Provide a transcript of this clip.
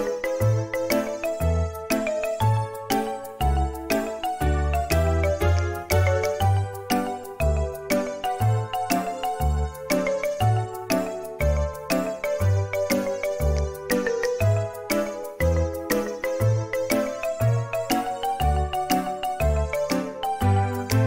(no speech)